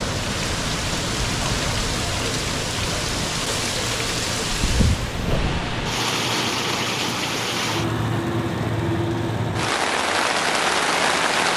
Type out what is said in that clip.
(no speech)